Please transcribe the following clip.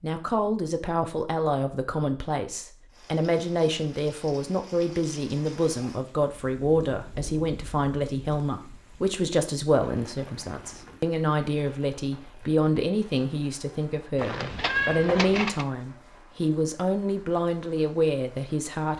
Now cold is a powerful ally of the commonplace, and imagination therefore was not very busy in the bosom of Godfrey Wardour as he went to find Letty Helmer, which was just as well in the circumstance. Having an idea of Letty beyond anything he used to think of her, but in the meantime he was only blindly aware that his heart